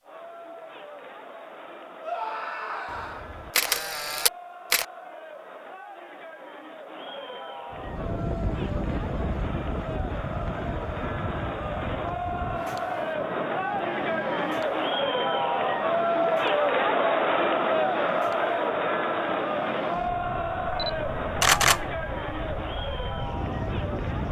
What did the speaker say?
(no speech)